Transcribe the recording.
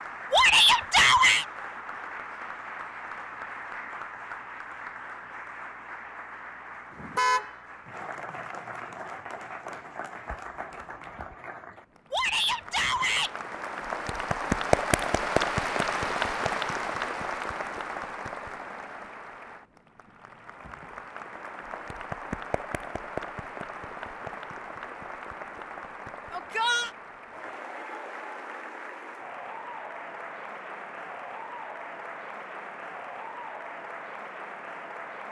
What are you doing? What are you doing? Oh, God!